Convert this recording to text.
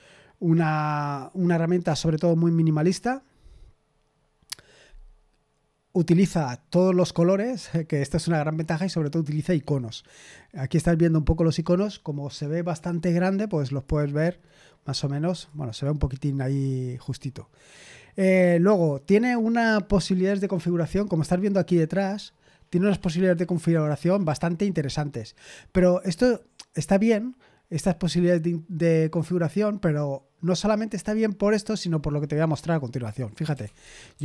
una herramienta sobre todo muy minimalista. Utiliza todos los colores, que esta es una gran ventaja, y sobre todo utiliza iconos. Aquí estás viendo un poco los iconos, como se ve bastante grande, pues los puedes ver más o menos, bueno, se ve un poquitín ahí justito. Luego, tiene unas posibilidades de configuración, como estás viendo aquí detrás, tiene unas posibilidades de configuración bastante interesantes. Pero esto está bien, estas posibilidades de configuración, pero no solamente está bien por esto, sino por lo que te voy a mostrar a continuación. Fíjate.